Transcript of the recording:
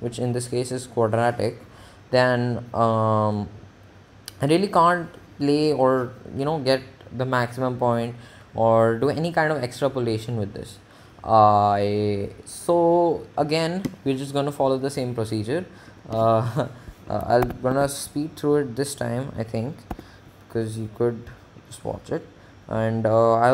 which in this case is quadratic, then I really can't play or get the maximum point or do any kind of extrapolation with this. So again, we're just going to follow the same procedure. I'm gonna speed through it this time, I think, because you could just watch it, and I'll